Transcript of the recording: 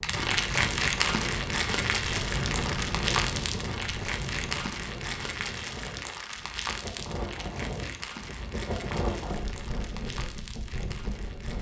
(no speech)